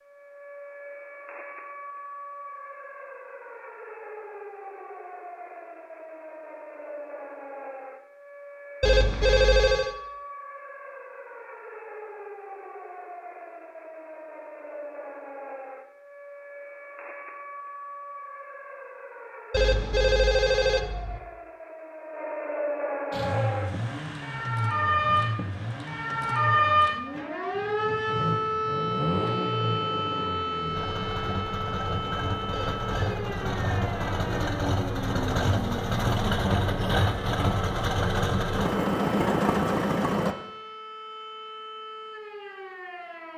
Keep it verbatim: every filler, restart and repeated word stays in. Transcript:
(no speech)